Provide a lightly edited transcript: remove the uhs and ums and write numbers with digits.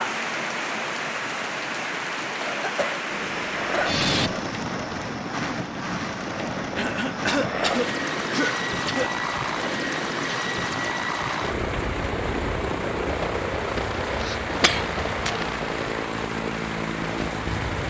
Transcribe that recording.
(no speech)